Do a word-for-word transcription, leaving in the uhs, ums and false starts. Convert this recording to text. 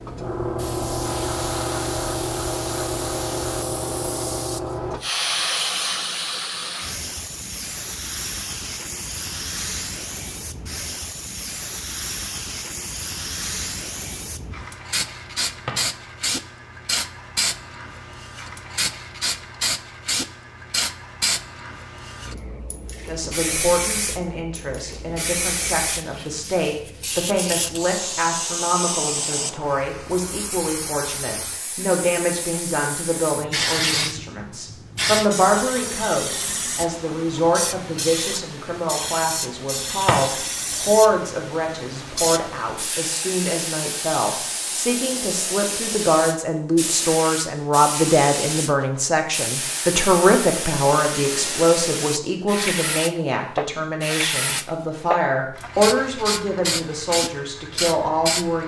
Of importance and interest in a different section of the state, the famous Lick Astronomical Observatory was equally fortunate, no damage being done to the buildings or the instruments. From the Barbary Coast, as the resort of the vicious and criminal classes was called, hordes of wretches poured out as soon as night fell, seeking to slip through the guards and loot stores and rob the dead in the burning section. The terrific power of the explosive was equal to the maniac determination of the fire. Orders were given to the soldiers to kill all who were